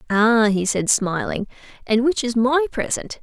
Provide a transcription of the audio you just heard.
"Ah," he said, smiling, "and which is my present?"